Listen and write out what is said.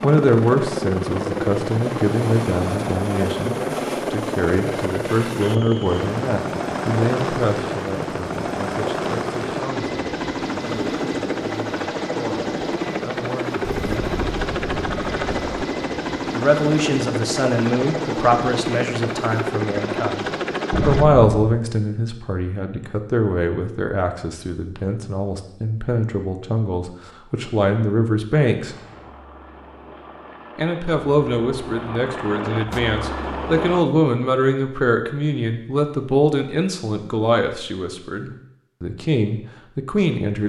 One of their worst sins was the custom of giving their guns ammunition to carry to the first woman or boy they met, whom they impressed for that purpose by such trusted promises. The revolutions of the sun and moon, the properest measures of time for mankind. For miles, Livingston and his party had to cut their way with their axes through the dense and almost impenetrable jungles which lined the river's banks. Anna Pavlovna whispered the next words in advance, like an old woman muttering a prayer at communion. "Let the bold and insolent Goliath," she whispered. The king, the queen entered